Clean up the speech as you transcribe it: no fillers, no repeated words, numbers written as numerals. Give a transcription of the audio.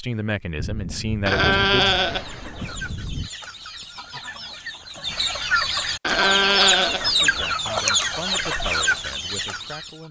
the mechanism and seeing that it wasn't good. Spun the propeller's head with a crackle